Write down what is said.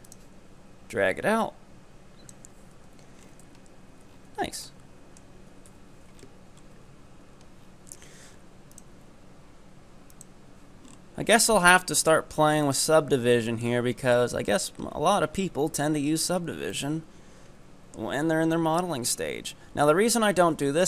Drag it out. Nice. I guess I'll have to start playing with subdivision here, because I guess a lot of people tend to use subdivision when they're in their modeling stage. Now the reason I don't do this